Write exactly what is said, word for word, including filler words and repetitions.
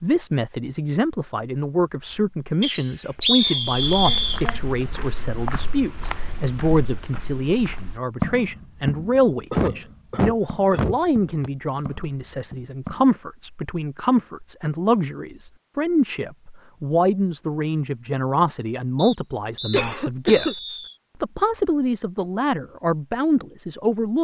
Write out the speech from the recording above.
This method is exemplified in the work of certain commissions appointed by law to fix rates or settle disputes, as boards of conciliation and arbitration, and railway commissions. No hard line can be drawn between necessities and comforts, between comforts and luxuries. Friendship widens the range of generosity and multiplies the mass of gifts. The possibilities of the latter are boundless is overlooked